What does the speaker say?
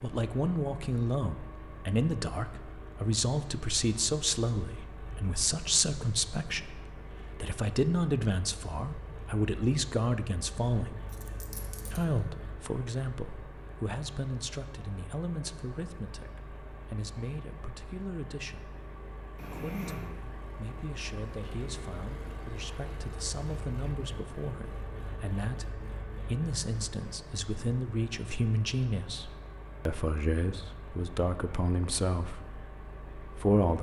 but like one walking alone, and in the dark, I resolved to proceed so slowly and with such circumspection that if I did not advance far, I would at least guard against falling. A child, for example, who has been instructed in the elements of arithmetic and has made a particular addition, according to me, may be assured that he is found with respect to the sum of the numbers before him, and that, in this instance, is within the reach of human genius. Defarges was dark upon himself, for all